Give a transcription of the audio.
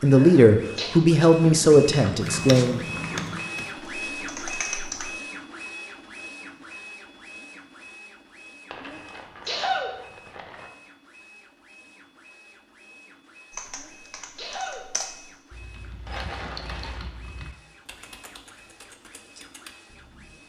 And the leader, who beheld me so attempt, exclaimed,